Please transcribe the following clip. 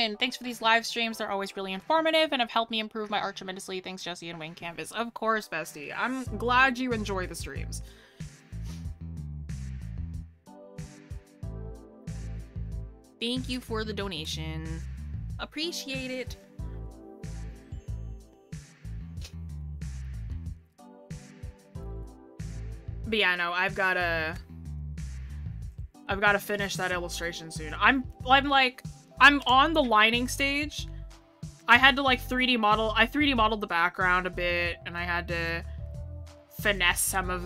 And thanks for these live streams. They're always really informative and have helped me improve my art tremendously. Thanks, Jesse and Wayne Canvas. Of course, bestie. I'm glad you enjoy the streams. Thank you for the donation. Appreciate it. But yeah, no, I've gotta finish that illustration soon. I'm on the lining stage. I had to like 3D model. I 3D modeled the background a bit, and I had to finesse some of